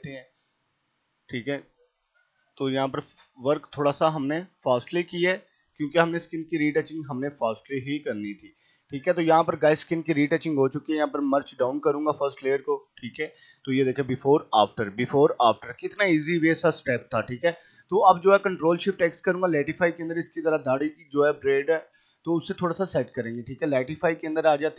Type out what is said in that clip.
सकते हैं। ठीक है, तो यहाँ पर वर्क थोड़ा सा हमने फास्टली किया है क्योंकि हमने स्किन की रीटचिंग हमने फास्टली ही करनी थी। ठीक है, तो यहाँ पर गाइस स्किन की रीटचिंग हो चुकी है। यहाँ पर मर्च डाउन करूंगा फर्स्ट लेयर को। ठीक है, तो ये देखें बिफोर आफ्टर कितना इजी वे सा स्टेप था। ठीक है, तो अब जो है कंट्रोल शिफ्ट एक्स करूंगा, लाइटिफाई के अंदर इसकी तरह दाढ़ी की जो है ब्रेड है तो उससे थोड़ा सा सेट करेंगे। ठीक है, लाइटिफाई के अंदर आ जाते